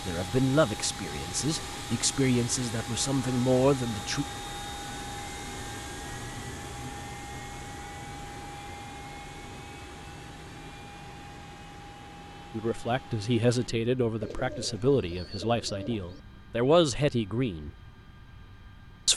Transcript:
There have been love experiences that were something more than the truth. We reflect as he hesitated over the practicability of his life's ideal. There was Hetty Green.